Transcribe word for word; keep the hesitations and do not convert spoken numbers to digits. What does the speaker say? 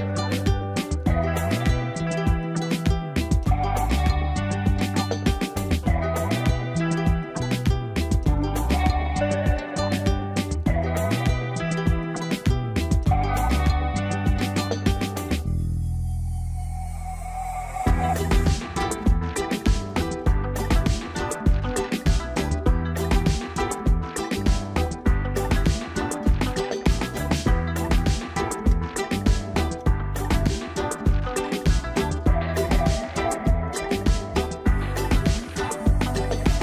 (no speech)